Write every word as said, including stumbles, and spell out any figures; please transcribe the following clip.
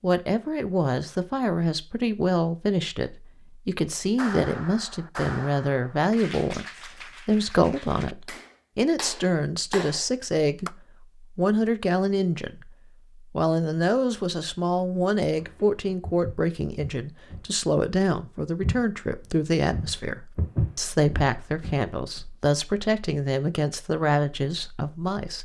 Whatever it was, the fire has pretty well finished it. You can see that it must have been rather valuable. There's gold on it. In its stern stood a six-egg, one hundred gallon engine, while in the nose was a small one-egg, fourteen quart braking engine to slow it down for the return trip through the atmosphere. They packed their candles, thus protecting them against the ravages of mice.